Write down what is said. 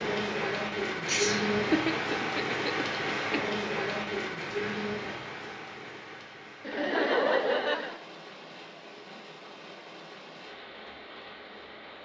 (no speech)